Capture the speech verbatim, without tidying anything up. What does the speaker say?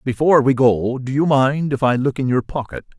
Before we go, do you mind if I look in your pocket?